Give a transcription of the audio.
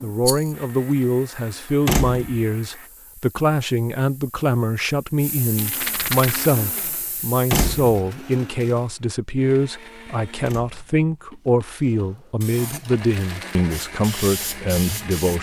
The roaring of the wheels has filled my ears. The clashing and the clamor shut me in. Myself, my soul in chaos disappears. I cannot think or feel amid the din. In this comfort and devotion.